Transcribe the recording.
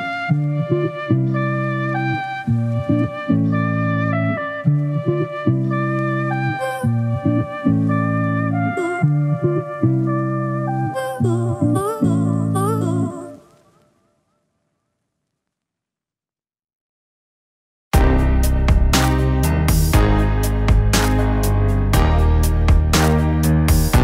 (no speech)